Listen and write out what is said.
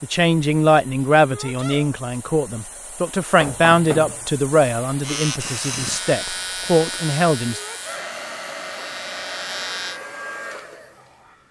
The changing lightning gravity on the incline caught them. Dr. Frank bounded up to the rail under the impetus of his step, caught and held him.